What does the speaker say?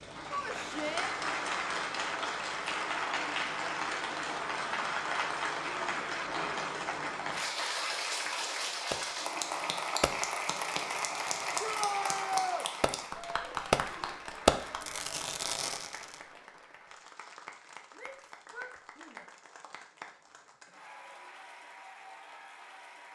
(no speech)